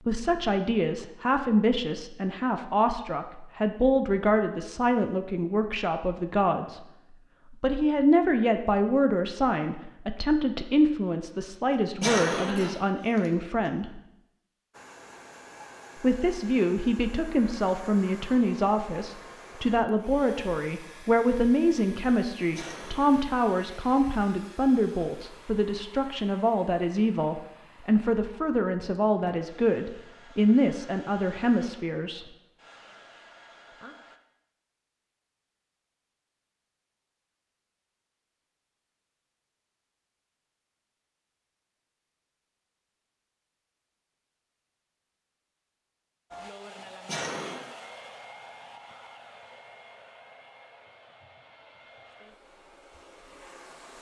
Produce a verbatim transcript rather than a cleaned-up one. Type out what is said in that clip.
With such ideas, half ambitious and half awestruck, had Bold regarded the silent-looking workshop of the gods. But he had never yet by word or sign attempted to influence the slightest word of his unerring friend. With this view he betook himself from the attorney's office to that laboratory where with amazing chemistry Tom Towers compounded thunderbolts for the destruction of all that is evil, and for the furtherance of all that is good, in this and other hemispheres.